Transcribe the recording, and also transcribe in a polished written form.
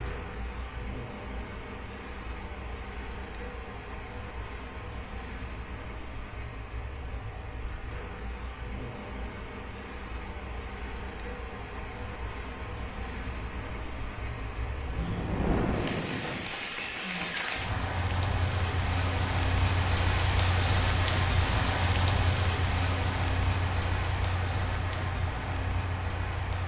(no speech)